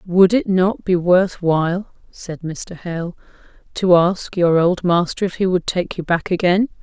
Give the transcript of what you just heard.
"Would it not be worth while," said Mr. Hale, "to ask your old master if he would take you back again?